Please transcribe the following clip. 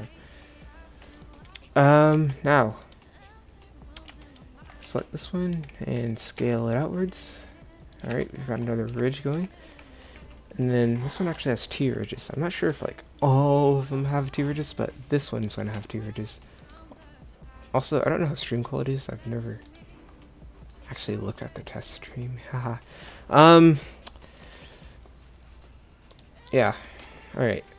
Now select this one and scale it outwards. Alright, we've got another ridge going. And then this one actually has 2 ridges. I'm not sure if like all of them have 2 ridges, but this one is going to have 2 ridges. Also, I don't know how stream quality is. I've never actually looked at the test stream. Haha. Yeah. Alright.